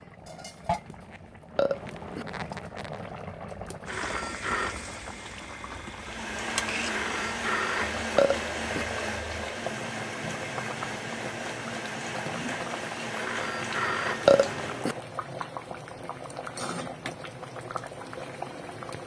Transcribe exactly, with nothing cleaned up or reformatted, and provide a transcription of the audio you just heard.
(no speech)